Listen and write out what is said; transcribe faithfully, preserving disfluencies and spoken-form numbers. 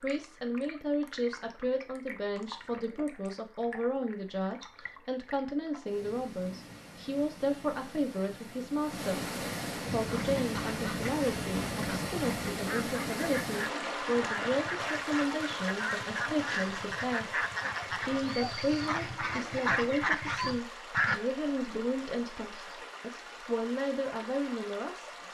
Priests and military chiefs appeared on the bench for the purpose of overawing the judge and countenancing the robbers. He was therefore a favorite with his master, for the James unpopularity, obstinacy and implacability were the greatest recommendations that a statesman could have. He that favourite is like the weight of the sea, driven with the wind and tossed, were neither a very numerous